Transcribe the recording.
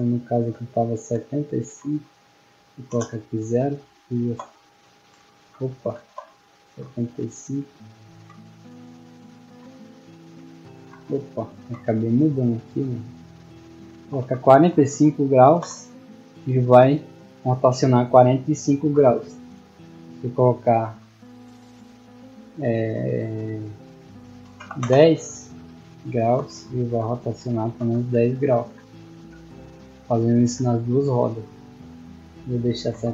No caso aqui estava 75. Vou colocar aqui 0. Opa, 75. Opa, acabei mudando aqui, mano. Vou colocar 45 graus e vai rotacionar 45 graus. Se eu colocar 10 graus, ele vai rotacionar pelo menos 10 graus. Fazendo isso nas duas rodas. Vou deixar essa